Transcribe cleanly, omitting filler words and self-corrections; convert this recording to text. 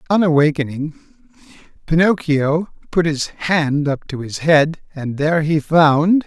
On awakening, Pinocchio put his hand up to his head, and there he found